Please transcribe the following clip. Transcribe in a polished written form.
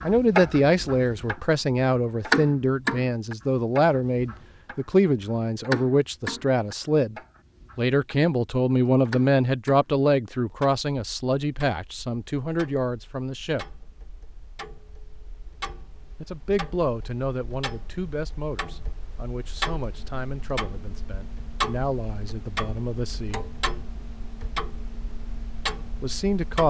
I noted that the ice layers were pressing out over thin dirt bands as though the latter made the cleavage lines over which the strata slid. Later, Campbell told me one of the men had dropped a leg through crossing a sludgy patch some 200 yards from the ship. It's a big blow to know that one of the two best motors, on which so much time and trouble have been spent, now lies at the bottom of the sea. Was seen to cause